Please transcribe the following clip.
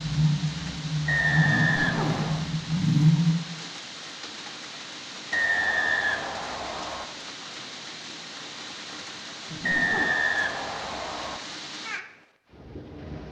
(no speech)